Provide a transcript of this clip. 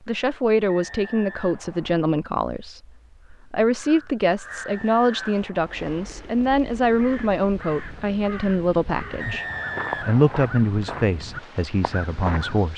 The chef-waiter was taking the coats of the gentlemen callers. I received the guests, acknowledged the introductions, and then, as I removed my own coat, I handed him the little package. And looked up into his face as he sat upon his horse.